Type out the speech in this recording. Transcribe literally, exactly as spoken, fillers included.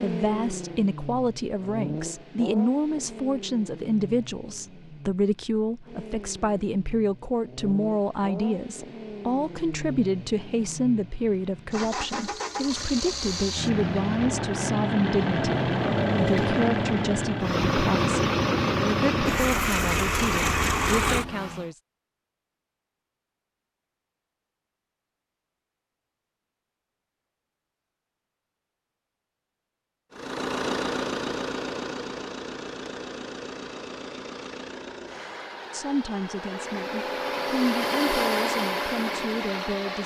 The vast inequality of ranks, the enormous fortunes of individuals, the ridicule affixed by the imperial court to moral ideas, all contributed to hasten the period of corruption. It was predicted that she would rise to sovereign dignity, and her character justified her policy. The good people of Hana were seated with their counselors. Sometimes against men, whom the emperors in the plenitude of their